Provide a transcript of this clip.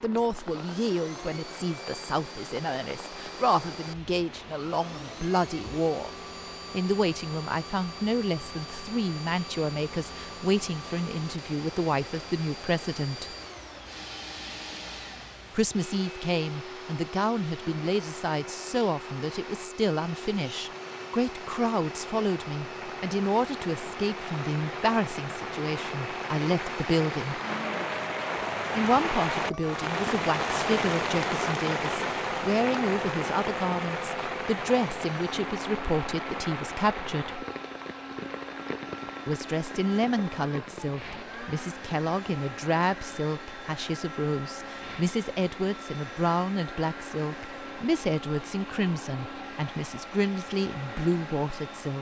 The North will yield when it sees the South is in earnest, rather than engage in a long, bloody war." In the waiting room I found no less than 3 mantua makers waiting for an interview with the wife of the new president. Christmas Eve came, and the gown had been laid aside so often that it was still unfinished. Great crowds followed me, and in order to escape from the embarrassing situation, I left the building. In one part of the building was a wax figure of Jefferson Davis, wearing over his other garments the dress in which it was reported that he was captured. He was dressed in lemon-coloured silk, Mrs. Kellogg in a drab silk, ashes of rose, Mrs. Edwards in a brown and black silk, Miss Edwards in crimson, and Mrs. Grimsley in blue watered silk.